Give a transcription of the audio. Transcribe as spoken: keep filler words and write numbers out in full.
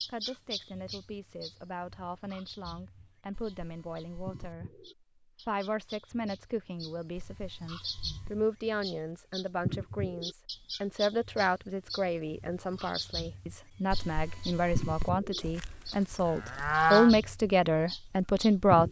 Cut the sticks in little pieces about half an inch long, and put them in boiling water. Five or six minutes cooking will be sufficient. Remove the onions and a bunch of greens, and serve the trout with its gravy and some parsley. Nutmeg in very small quantity, and salt, all mixed together and put in broth